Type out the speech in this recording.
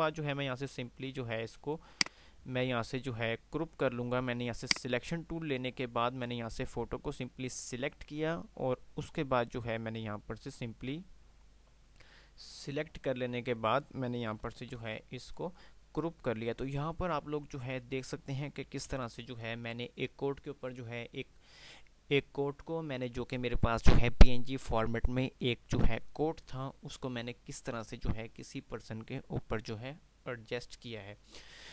बाद जो है मैं यहाँ से सिंपली जो है इसको मैं यहाँ से जो है क्रॉप कर लूँगा। मैंने यहाँ से सिलेक्शन टूल लेने के बाद मैंने यहाँ से फ़ोटो को सिंपली सिलेक्ट किया और उसके बाद जो है मैंने यहाँ पर से सिंपली सिलेक्ट कर लेने के बाद मैंने यहाँ पर से जो है इसको क्रॉप कर लिया। तो यहाँ पर आप लोग जो है देख सकते हैं कि किस तरह से जो है मैंने एक कोट के ऊपर जो है एक कोट को मैंने जो कि मेरे पास जो है PNG फॉर्मेट में एक जो है कोट था उसको मैंने किस तरह से जो है किसी पर्सन के ऊपर जो है एडजस्ट किया है।